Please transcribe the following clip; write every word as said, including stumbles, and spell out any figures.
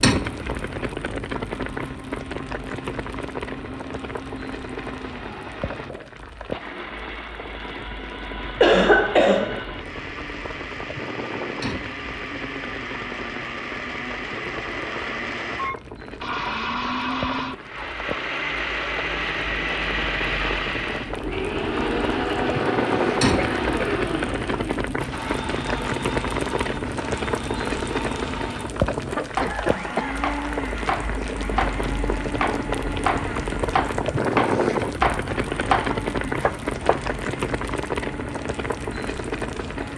(no speech)